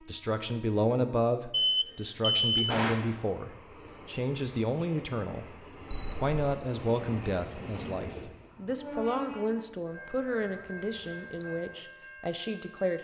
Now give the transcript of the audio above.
Destruction below and above, destruction behind and before. Change is the only eternal. Why not as welcome death as life? This prolonged windstorm put her in a condition in which, as she declared